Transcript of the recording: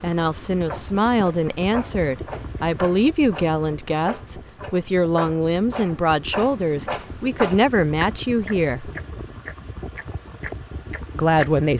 And Alcinous smiled and answered, "I believe you, gallant guests. With your long limbs and broad shoulders, we could never match you here." Glad when they